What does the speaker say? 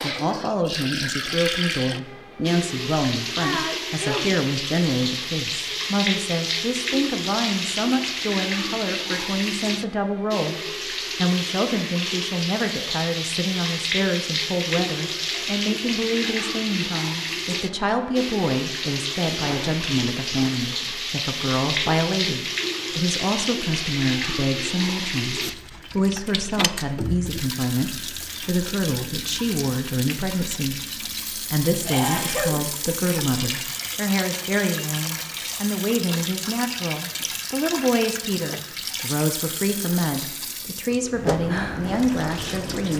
and all followed him as he threw open the door, Nancy well in the front, as here was generally the case. Mother says, just think of buying so much joy and color for 20 cents a double roll. And we children think we shall never get tired of sitting on the stairs in cold weather and making believe it is raining time. If the child be a boy, it is fed by a gentleman of the family. If a girl, by a lady. It is also customary to beg some matrons, who has herself had an easy confinement, for the girdle that she wore during the pregnancy. And this lady is called the girdle mother. Her hair is very long, and the waving is natural. The little boy is Peter. The roads were free from mud. The trees were budding, and the young grass showed green